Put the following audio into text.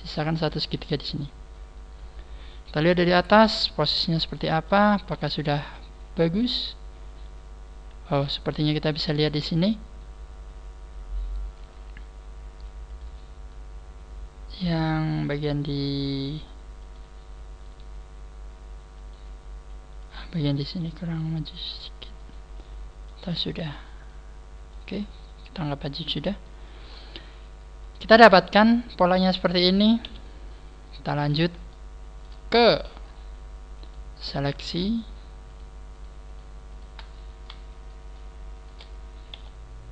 sisakan 1 segitiga di sini. Kita lihat dari atas posisinya seperti apa, apakah sudah bagus. Oh, sepertinya kita bisa lihat di sini. Yang bagian di sini kurang maju sedikit. Atau sudah. Oke, kita anggap aja sudah. Kita dapatkan polanya seperti ini. Kita lanjut ke seleksi.